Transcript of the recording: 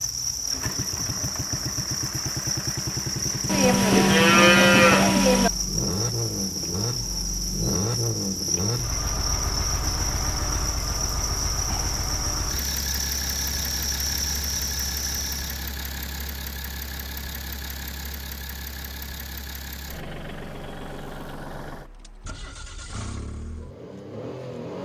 (no speech)